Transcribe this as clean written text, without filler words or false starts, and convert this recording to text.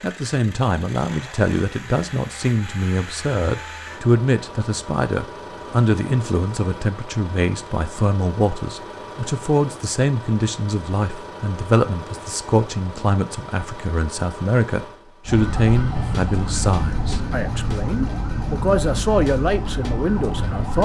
At the same time, allow me to tell you that it does not seem to me absurd to admit that a spider, under the influence of a temperature raised by thermal waters, which affords the same conditions of life and development as the scorching climates of Africa and South America, should attain a fabulous size. I explained, because I saw your lights in the windows and I thought